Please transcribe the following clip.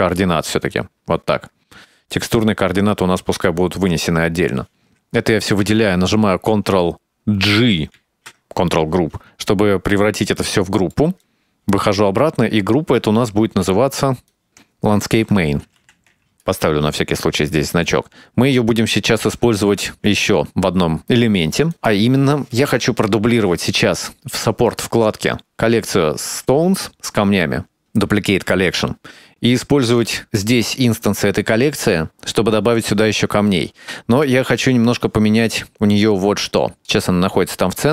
координат все-таки. Вот так. Текстурные координаты у нас пускай будут вынесены отдельно. Это я все выделяю, нажимаю Ctrl-G, Ctrl-Group, чтобы превратить это все в группу. Выхожу обратно, и группа эта у нас будет называться Landscape Main. Поставлю на всякий случай здесь значок. Мы ее будем сейчас использовать еще в одном элементе. А именно, я хочу продублировать сейчас в Support вкладке коллекцию Stones с камнями, Duplicate Collection, и использовать здесь инстансы этой коллекции, чтобы добавить сюда еще камней. Но я хочу немножко поменять у нее вот что. Сейчас она находится там в центре.